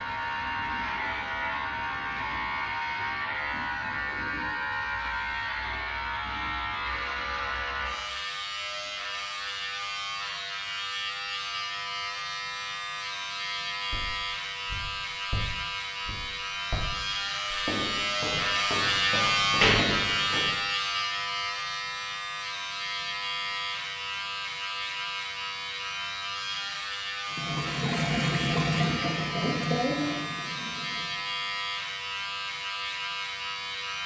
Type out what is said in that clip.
Okay.